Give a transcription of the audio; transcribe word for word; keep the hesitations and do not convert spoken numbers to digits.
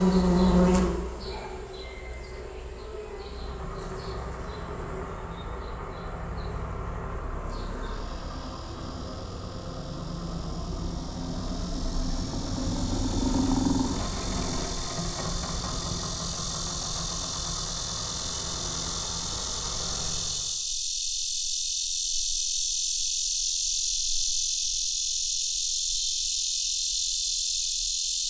(no speech)